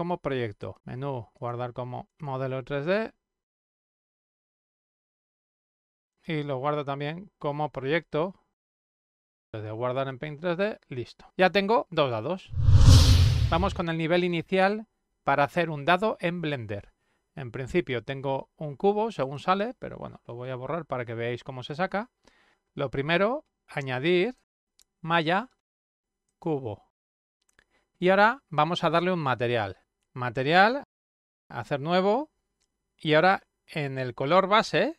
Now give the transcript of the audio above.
como proyecto. Menú, guardar como modelo 3D. Y lo guardo también como proyecto. Desde guardar en Paint 3D, listo. Ya tengo 2 dados. Vamos con el nivel inicial para hacer un dado en Blender. En principio tengo un cubo según sale, pero bueno, lo voy a borrar para que veáis cómo se saca. Lo primero, añadir, malla, cubo. Y ahora vamos a darle un material. Material, hacer nuevo. Y ahora en el color base